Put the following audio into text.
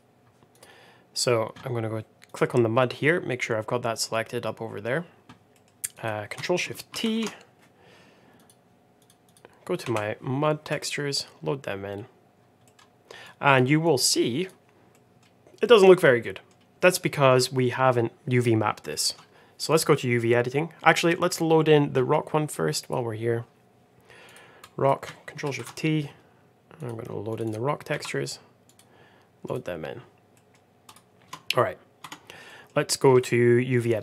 So I'm going to go click on the mud here, make sure I've got that selected up over there. Control-Shift-T, go to my mud textures, load them in. And you will see it doesn't look very good. That's because we haven't UV mapped this. So let's go to UV editing. Actually, let's load in the rock one first while we're here. Rock, Control-Shift-T. I'm going to load in the rock textures, load them in. All right, let's go to UV edit.